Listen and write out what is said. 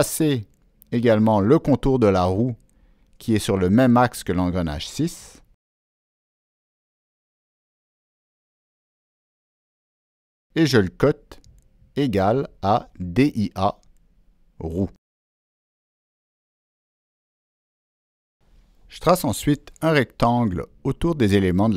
tracer également le contour de la roue qui est sur le même axe que l'engrenage 6. Et je le cote égal à DIA roue. Je trace ensuite un rectangle autour des éléments de